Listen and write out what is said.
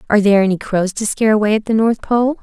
Are there any crows to scare away at the North Pole?